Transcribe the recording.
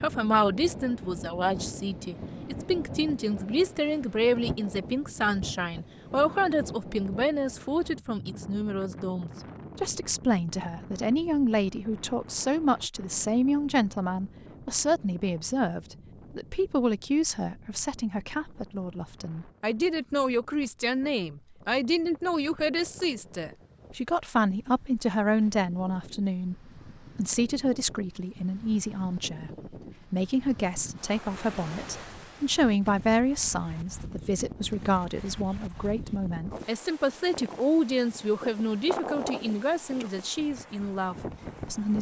Half a mile distant was a large city, its pink tintings glistering bravely in the pink sunshine, while hundreds of pink banners floated from its numerous domes. Just explain to her that any young lady who talks so much to the same young gentleman will certainly be observed, that people will accuse her of setting her cap at Lord Lufton. I didn't know your Christian name. I didn't know you had a sister. She got Fanny up into her own den one afternoon, and seated her discreetly in an easy armchair, making her guest take off her bonnet, and showing by various signs that the visit was regarded as one of great moment. A sympathetic audience will have no difficulty in guessing that she is in love.